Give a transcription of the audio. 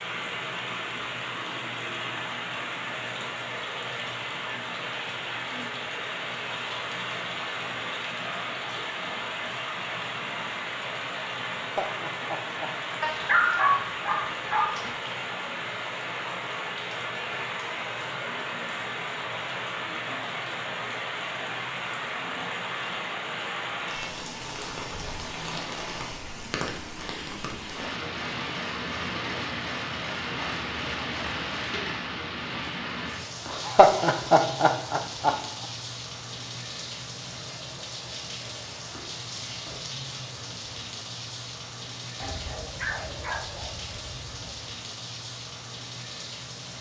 (no speech)